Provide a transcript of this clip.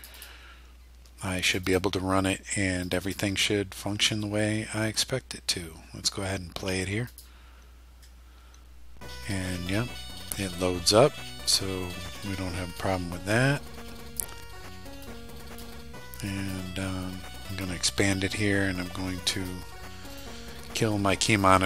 I should be able to run it and everything should function the way I expect it to. Let's go ahead and play it here. And yeah, it loads up, so we don't have a problem with that. And I'm going to expand it here, and I'm going to kill my key monitor